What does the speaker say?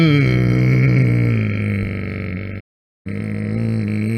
(no speech)